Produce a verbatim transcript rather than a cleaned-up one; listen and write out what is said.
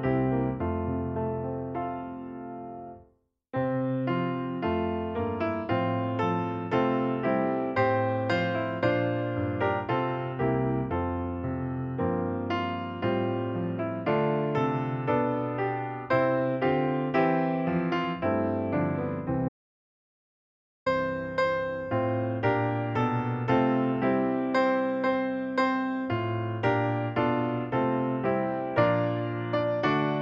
(no speech)